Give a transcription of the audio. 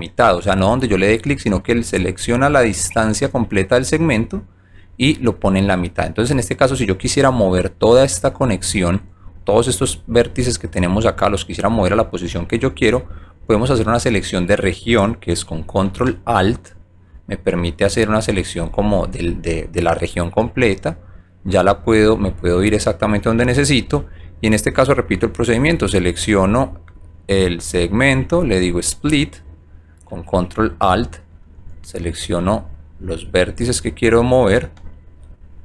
mitad, o sea, no donde yo le dé clic, sino que él selecciona la distancia completa del segmento y lo pone en la mitad. Entonces en este caso, si yo quisiera mover toda esta conexión, todos estos vértices que tenemos acá, los quisiera mover a la posición que yo quiero, podemos hacer una selección de región, que es con Control Alt, me permite hacer una selección como de la región completa. Ya me puedo ir exactamente donde necesito, y en este caso repito el procedimiento, selecciono el segmento, le digo Split, con Control Alt, selecciono los vértices que quiero mover,